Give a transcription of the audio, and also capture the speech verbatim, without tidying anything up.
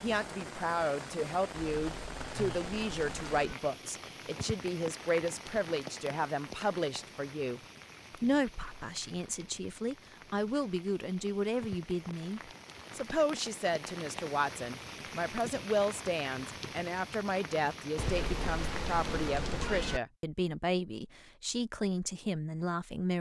He ought to be proud to help you to the leisure to write books. It should be his greatest privilege to have them published for you. No, Papa, she answered cheerfully. I will be good and do whatever you bid me. Suppose, she said to Mister Watson, my present will stands, and after my death the estate becomes the property of Patricia. Had been a baby, she clinging to him, then laughing merrily.